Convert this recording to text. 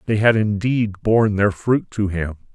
They had indeed borne their fruit to him.